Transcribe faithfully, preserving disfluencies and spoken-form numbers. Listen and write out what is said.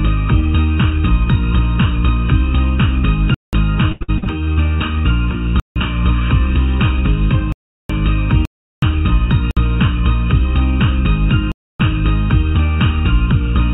(no speech)